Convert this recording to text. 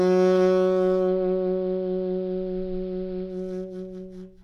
(no speech)